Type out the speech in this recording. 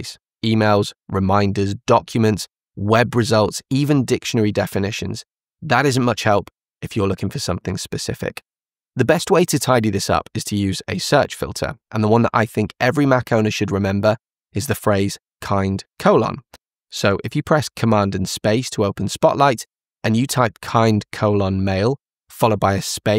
database. Emails, reminders, documents, web results, even dictionary definitions. That isn't much help if you're looking for something specific. The best way to tidy this up is to use a search filter, and the one that I think every Mac owner should remember is the phrase kind : So if you press Command and space to open Spotlight, and you type kind : mail, followed by a space